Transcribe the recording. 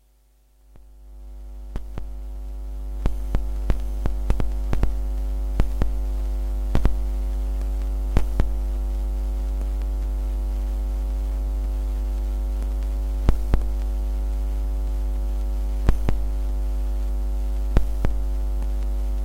(no speech)